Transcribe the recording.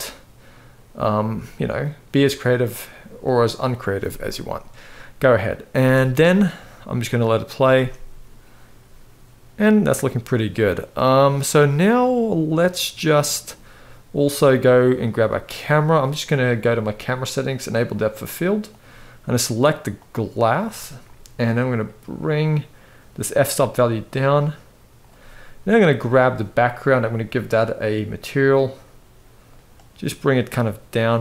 not, you know, be as creative or as uncreative as you want. Go ahead. And then I'm just going to let it play. And that's looking pretty good. So now let's just also go and grab a camera. I'm just going to go to my camera settings, enable depth of field. I'm going to select the glass. And I'm going to bring this f-stop value down. Then I'm going to grab the background. I'm going to give that a material. Just bring it kind of down.